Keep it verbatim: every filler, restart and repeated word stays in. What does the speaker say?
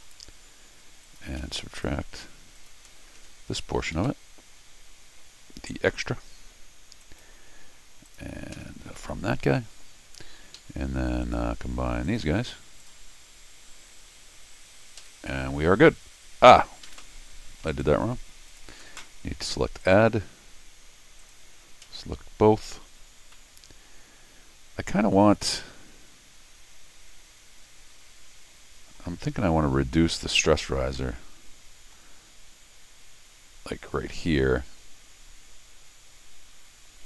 and subtract this portion of it, the extra, and from that guy, and then uh, combine these guys, and we are good. Ah, I did that wrong. Need to select add, select both. I kind of want, I'm thinking I want to reduce the stress riser, like right here.